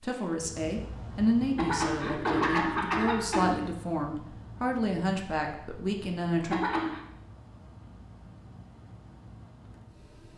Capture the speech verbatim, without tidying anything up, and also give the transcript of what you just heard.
Tephilorus A, an innately cellular activity, the girl was slightly deformed, hardly a hunchback, but weak and unattractive.